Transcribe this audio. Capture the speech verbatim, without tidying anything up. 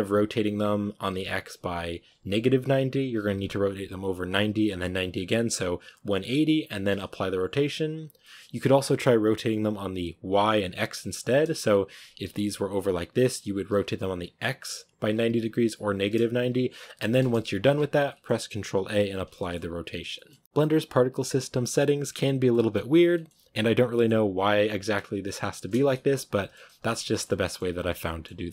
rotating them on the X by negative ninety, you're going to need to rotate them over ninety and then ninety again, so one hundred eighty, and then apply the rotation. You could also try rotating them on the Y and X instead, so if these were over like this, you would rotate them on the X by ninety degrees or negative ninety, and then once you're done with that, press control A and apply the rotation. Blender's particle system settings can be a little bit weird, and I don't really know why exactly this has to be like this, but that's just the best way that I found to do